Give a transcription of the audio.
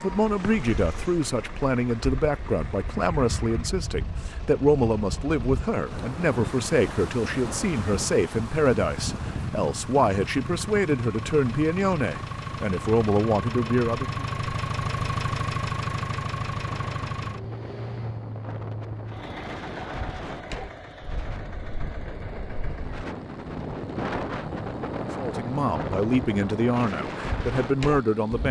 But Mona Brigida threw such planning into the background by clamorously insisting that Romola must live with her and never forsake her till she had seen her safe in paradise. Else why had she persuaded her to turn Piagnone? And if Romola wanted to rear other... assaulting Mom by leaping into the Arno that had been murdered on the bank.